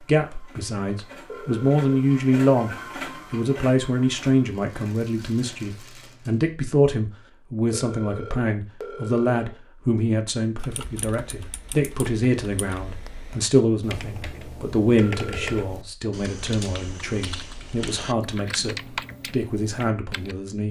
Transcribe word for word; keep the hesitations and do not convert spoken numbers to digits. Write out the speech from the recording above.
gap, besides, was more than usually long. It was a place where any stranger might come readily to mischief, and Dick bethought him, with something like a pang, of the lad whom he had so imperfectly directed. Dick put his ear to the ground, and still there was nothing, but the wind, to be sure, still made a turmoil in the trees, and it was hard to make certain. Dick, with his hand upon the other's knee,